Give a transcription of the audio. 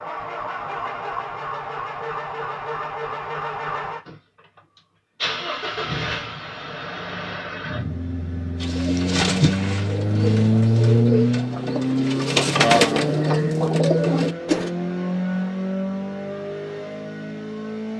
(no speech)